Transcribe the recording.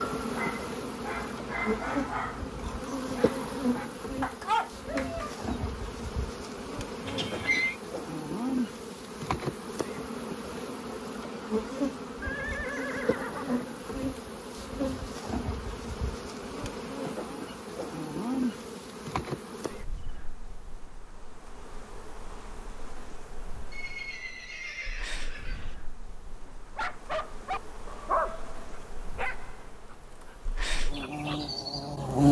(no speech)